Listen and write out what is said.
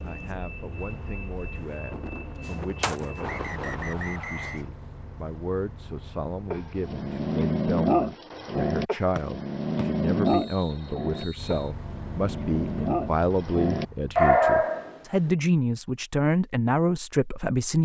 I have but one thing more to add, from which, however, I can by no means recede. My word, so solemnly given to Lady Belmont, that her child should never be owned but with herself, must be inviolably adhered to. Had the genius which turned a narrow strip of Abyssinian